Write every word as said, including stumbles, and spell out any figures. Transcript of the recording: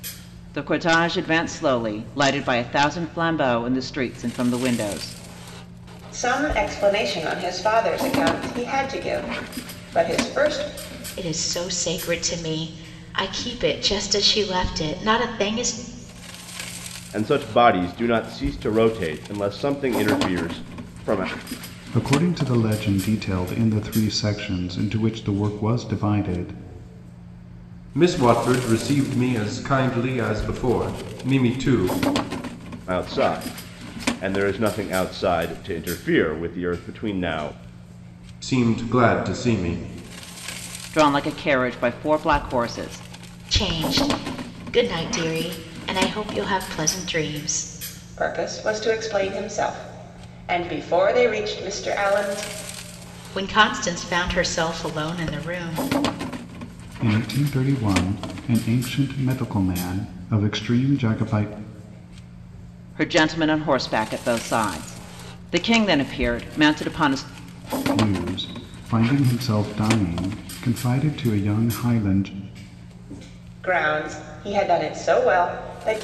The cortege advanced slowly, lighted by a thousand flambeaux in the streets and from the windows. Some explanation on his father's account he had to give, but his first... It is so sacred to me. I keep it just as she left it. Not a thing is... And such bodies do not cease to rotate unless something interferes from it. According to the legend detailed in the three sections into which the work was divided, Miss Watford received me as kindly as before. Mimi too. Outside. And there is nothing outside to interfere with the earth between now. Seemed glad to see me. Drawn like a carriage by four black horses. Changed. Good night, dearie, and I hope you'll have pleasant dreams. Purpose was to explain himself. And before they reached Mister Allen's... When Constance found herself alone in the room... In eighteen thirty-one, an ancient medical man of extreme Jacobite... Her gentlemen on horseback at both sides. The king then appeared, mounted upon his... Hughes, finding himself dying, confided to a young Highland... Grounds, he had done it so well